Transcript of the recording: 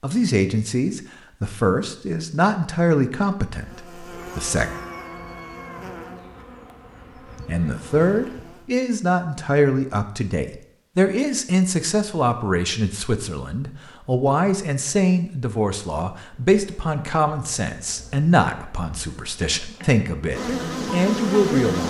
Of these agencies, the first is not entirely competent, the second, and the third is not entirely up to date. There is in successful operation in Switzerland a wise and sane divorce law based upon common sense and not upon superstition. Think a bit, and you will realize